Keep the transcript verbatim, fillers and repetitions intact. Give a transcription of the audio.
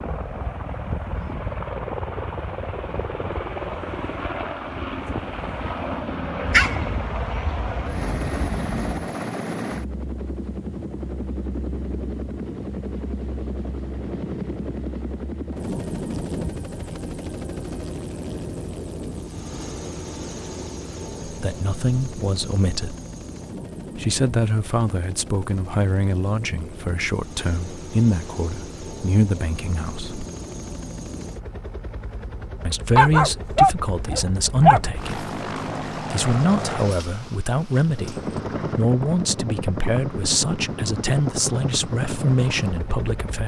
That nothing was omitted. She said that her father had spoken of hiring a lodging for a short term in that quarter, near the banking house. There were various difficulties in this undertaking. These were not, however, without remedy, nor wants to be compared with such as attend this latest reformation in public affairs.